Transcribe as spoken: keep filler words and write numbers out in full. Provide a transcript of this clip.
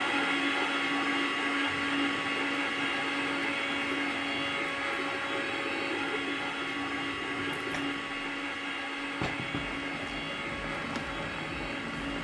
(no speech)